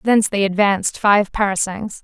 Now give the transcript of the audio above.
Thence they advanced 5 parasangs.